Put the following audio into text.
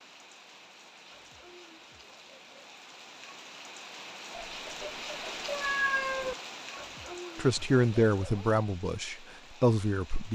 Interest here and there with a bramble bush. Elvira